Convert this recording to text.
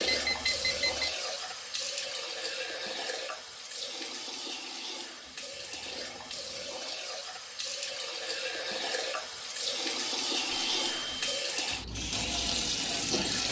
(no speech)